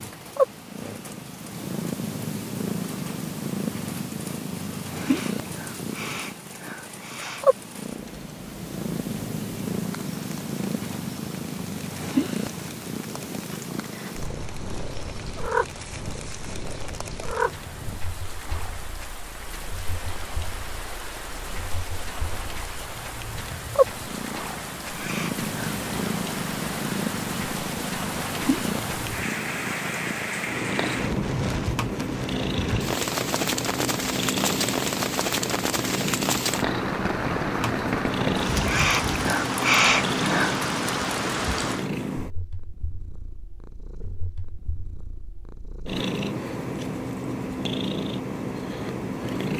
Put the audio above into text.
(no speech)